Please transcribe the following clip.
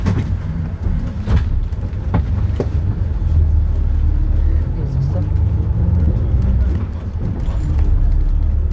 (no speech)